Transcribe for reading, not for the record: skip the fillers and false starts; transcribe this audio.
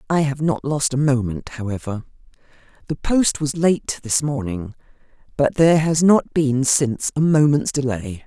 I have not lost a moment, however. The post was late this morning, but there has not been since a moment's delay.